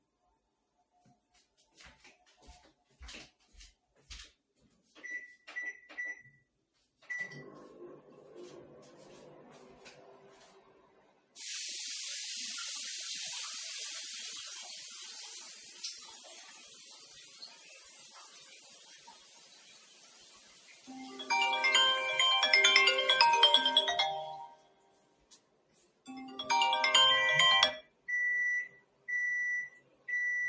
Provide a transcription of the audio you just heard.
(no speech)